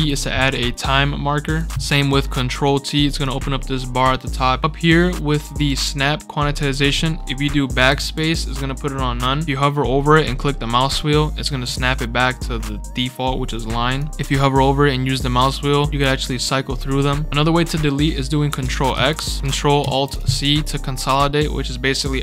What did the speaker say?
is to add a time marker. Same with Control T, it's going to open up this bar at the top. Up here with the snap quantization, if you do backspace, it's going to put it on none. If you hover over it and click the mouse wheel, it's going to snap it back to the default, which is line. If you hover over it and use the mouse wheel, you can actually cycle through them. Another way to delete is doing Control X, Control Alt C to consolidate, which is basically